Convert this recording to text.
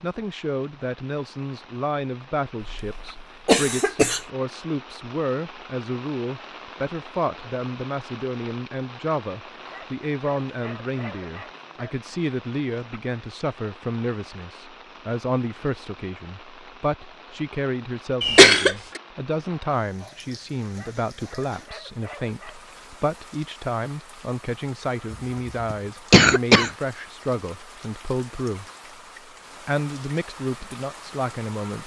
nothing showed that Nelson's line of battleships, frigates, or sloops were, as a rule, better fought than the Macedonian and Java, the Avon and Reindeer. I could see that Leah began to suffer from nervousness, as on the first occasion, but she carried herself bravely. A dozen times she seemed about to collapse in a faint, but each time, on catching sight of Mimi's eyes, she made a fresh struggle and pulled through. And the mixed group did not slacken a moment